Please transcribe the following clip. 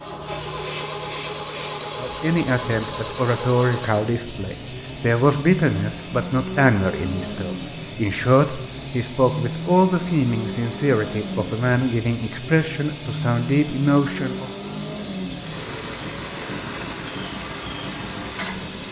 Any attempt at oratorical display. There was bitterness, but not anger in his tone. In short, he spoke with all the seeming sincerity of a man giving expression to some deep emotion of